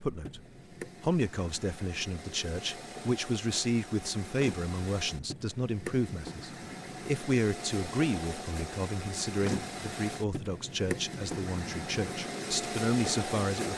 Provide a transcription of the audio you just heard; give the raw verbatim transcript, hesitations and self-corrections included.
Footnote. Homyakov's definition of the Church, which was received with some favour among Russians, does not improve matters. If we are to agree with Homyakov in considering the Greek Orthodox Church as the one true Church, but only so far as it